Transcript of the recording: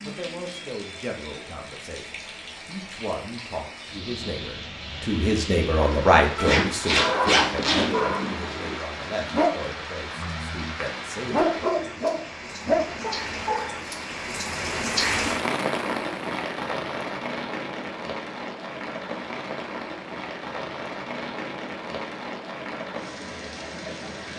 But there was still general conversation. Each one talked to his neighbor. To his neighbor on the right, or the super flat, and to his neighbor on the left, or the very sweet and savory.